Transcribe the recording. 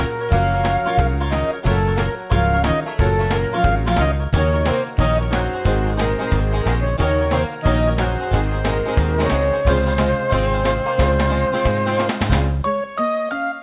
(no speech)